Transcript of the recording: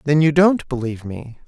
Then you don't believe me.